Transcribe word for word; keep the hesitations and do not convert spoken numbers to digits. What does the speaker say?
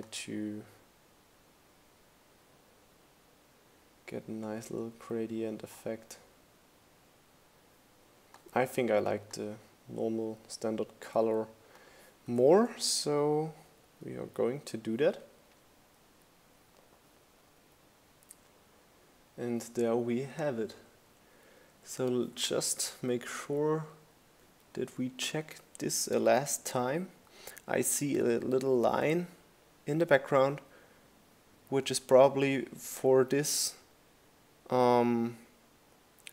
to get a nice little gradient effect. I think I like the normal standard color more, so we are going to do that. And there we have it. So just make sure that we check this a last time. I see a little line in the background, which is probably for this um,